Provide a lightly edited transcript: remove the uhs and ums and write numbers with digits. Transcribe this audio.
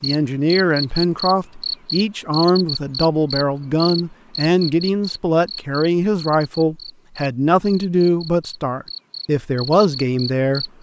the engineer, and Pencroft, each armed with a double-barreled gun, and Gideon Spilett carrying his rifle, had nothing to do but start. If there was game there,